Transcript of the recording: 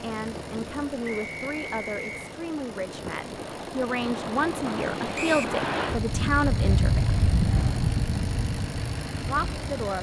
and in company with 3 other extremely rich men, he arranged once a year a field day for the town of Intervale. Locked the door